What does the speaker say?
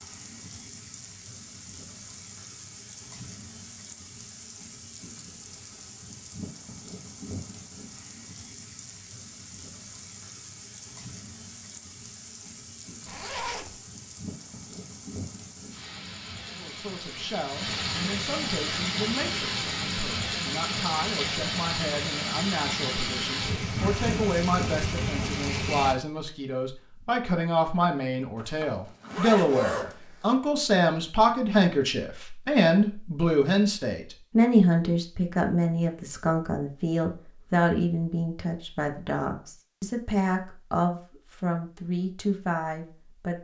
Sorts of shell, and in some cases the matrix. Do not tie or check my head in an unnatural position, or take away my best defenses against flies and mosquitoes by cutting off my mane or tail. Delaware, Uncle Sam's pocket handkerchief, and Blue Hen State. Many hunters pick up many of the skunk on the field without even being touched by the dogs. Use a pack of from 3 to 5